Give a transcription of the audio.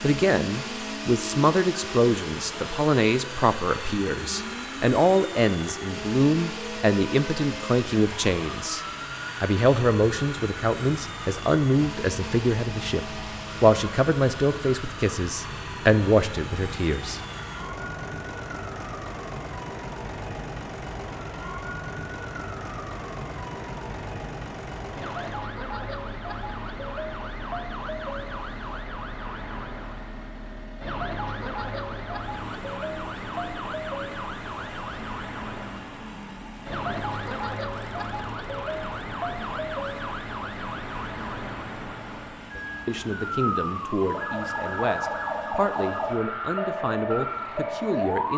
But again, with smothered explosions, the Polonaise proper appears, and all ends in gloom and the impotent clanking of chains. I beheld her emotions with a countenance as unmoved as the figurehead of the ship, while she covered my still face with kisses and washed it with her tears. Of the kingdom toward east and west, partly through an undefinable, peculiar